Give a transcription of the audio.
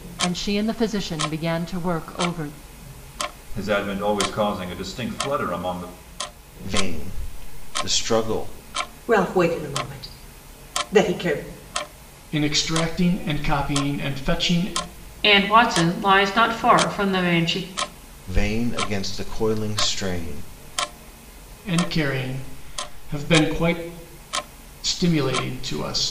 And she and the physician began to work over. His advent always causing a distinct flutter among the vain, the struggle. Ralph waited a moment. That he cared. In extracting and copying and fetching. And Watson lies not far from the Banshee. Vain against the coiling strain. And carrying have been quite stimulating to us.